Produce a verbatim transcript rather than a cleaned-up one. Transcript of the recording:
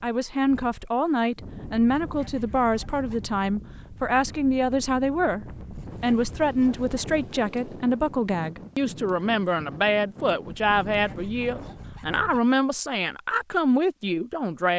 I was handcuffed all night and manacled to the bars part of the time for asking the others how they were, and was threatened with a straitjacket and a buckle gag. Used to remembering a bad foot which I've had for years, and I remember saying, I come with you, don't drag